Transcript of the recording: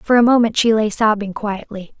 For a moment she lay sobbing quietly.